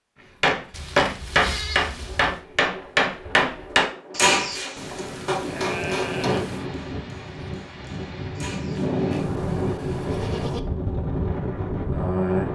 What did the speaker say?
(no speech)